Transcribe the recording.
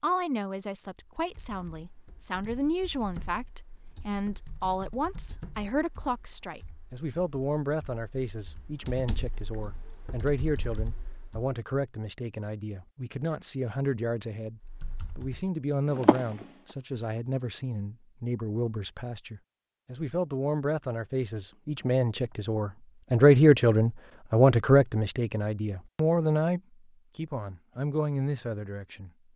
All I know is I slept quite soundly, sounder than usual in fact, and all at once I heard a clock strike. As we felt the warm breath on our faces, each man checked his oar. And right here, children, I want to correct a mistaken idea. We could not see 100 yards ahead, but we seemed to be on level ground, such as I had never seen in neighbor Wilbur's pasture. As we felt the warm breath on our faces, each man checked his oar. And right here, children, I want to correct a mistaken idea. More than I? Keep on. I'm going in this other direction.